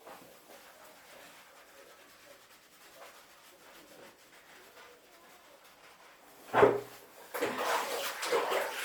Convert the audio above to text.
(no speech)